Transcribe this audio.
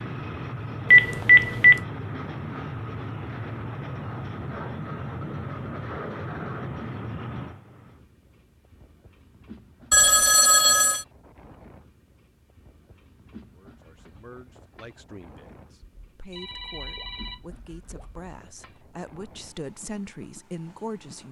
Like stream beds. Paved court with gates of brass, at which stood sentries in gorgeous